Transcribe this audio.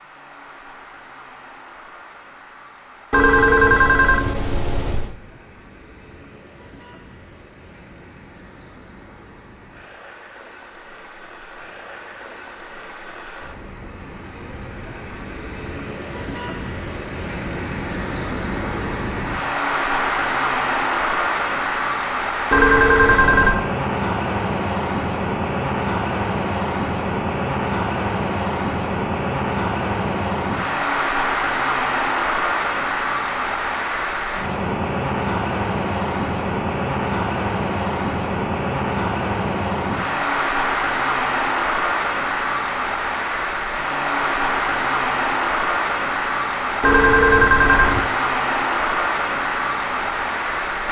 (no speech)